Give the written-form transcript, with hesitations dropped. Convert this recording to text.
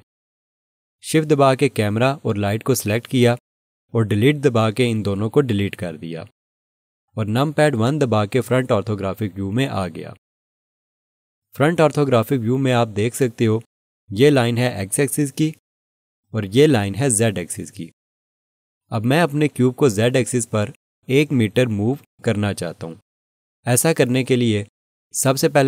Shift दबा के camera और लाइट को सिलेक्ट किया और डिलीट दबा के इन दोनों को डिलीट कर दिया और नमपैड 1 दबा के फ्रंट ऑर्थोग्राफिक व्यू में आ गया। फ्रंट ऑर्थोग्राफिक व्यू में आप देख सकते हो ये लाइन है एक्स एक्सिस की और ये लाइन है जेड एक्सिस की। अब मैं अपने क्यूब को जेड एक्सिस पर 1 मीटर मूव करना चाहता हूँ। ऐसा करने के लिए सबसे पहले